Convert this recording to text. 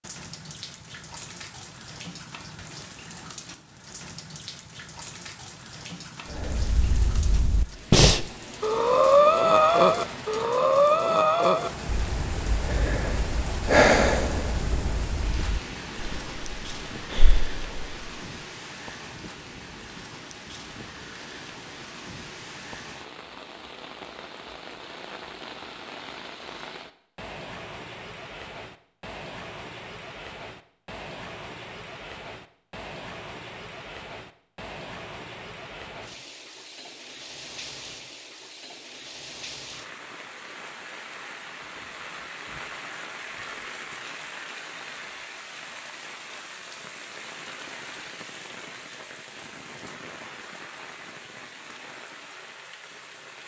(no speech)